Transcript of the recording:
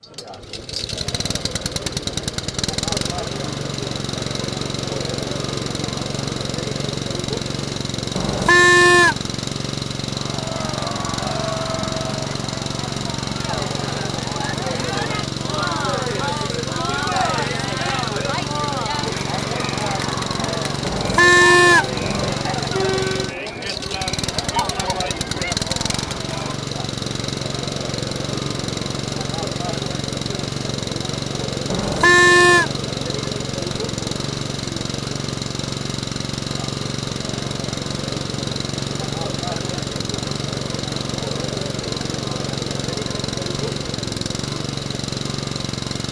(no speech)